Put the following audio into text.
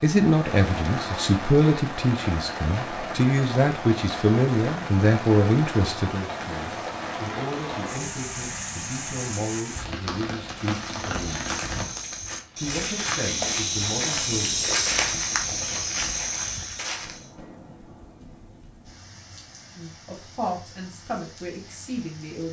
Is it not evidence of superlative teaching skill to use that which is familiar and therefore of interest to those trained in order to inculcate the deeper moral and religious truths of life? To what extent is the modern progress of heart and stomach were exceedingly ill